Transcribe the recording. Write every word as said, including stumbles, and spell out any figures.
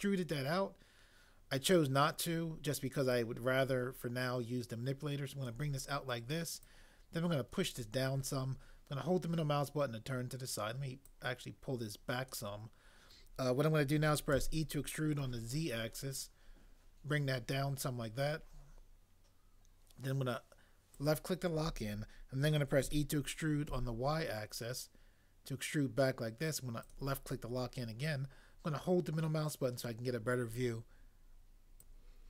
rooted that out. I chose not to, just because I would rather, for now, use the manipulators. I'm going to bring this out like this. Then I'm going to push this down some. I'm going to hold the middle mouse button to turn to the side. Let me actually pull this back some. Uh, what I'm going to do now is press E to extrude on the Z axis. Bring that down some like that. Then I'm going to left click to lock in. I'm then going to press E to extrude on the Y axis to extrude back like this. I'm going to left click to lock in again. I'm going to hold the middle mouse button so I can get a better view